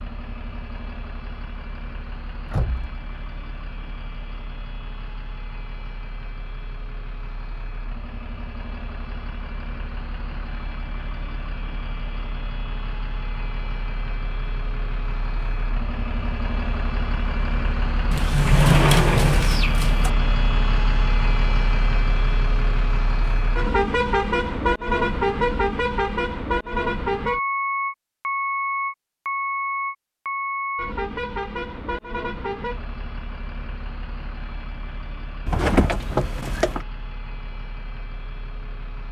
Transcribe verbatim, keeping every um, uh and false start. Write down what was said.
(no speech)